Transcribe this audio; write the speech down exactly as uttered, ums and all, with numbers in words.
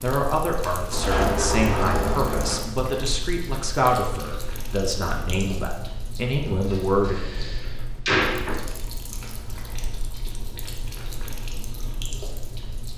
There are other arts serving the same high purpose, but the discreet lexicographer does not name them. In England, the word